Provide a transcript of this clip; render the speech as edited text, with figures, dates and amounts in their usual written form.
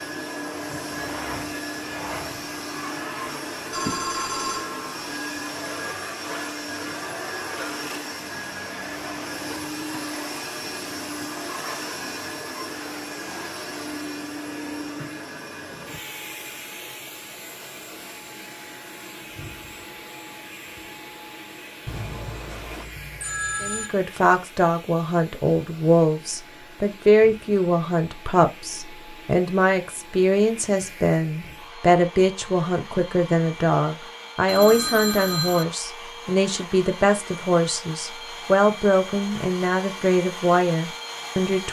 Any good fox dog will hunt old wolves, but very few will hunt pups. And my experience has been that a bitch will hunt quicker than a dog. I always hunt on a horse, and they should be the best of horses, well broken and not afraid of wire.